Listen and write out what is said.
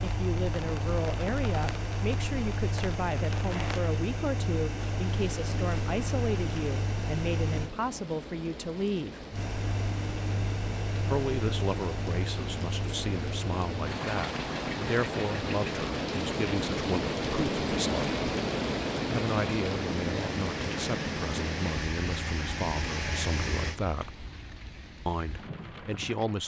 if you live in a rural area, make sure you could survive at home for a week or two in case a storm isolated you and made it impossible for you to leave. Pearlie, this lover of Grace's, must have seen her smile like that, and therefore loved her, and was giving such wonderful proof of his love. I have an idea the mayor ought not to accept a present of money unless from his father or somebody like that. Mind, and she almost